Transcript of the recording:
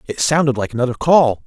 It sounded like another call.